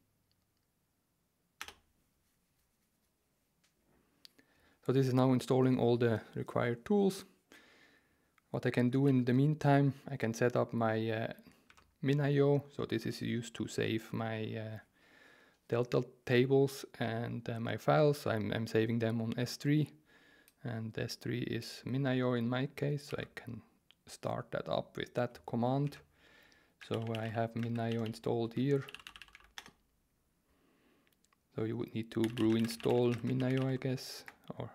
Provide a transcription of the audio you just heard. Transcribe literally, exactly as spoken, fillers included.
So this is now installing all the required tools. What I can do in the meantime, I can set up my uh, MinIO. So this is used to save my uh, Delta tables and uh, my files. I'm, I'm saving them on S three, and S three is MinIO in my case, so I can start that up with that command. So I have MinIO installed here. So you would need to brew install MinIO, I guess, or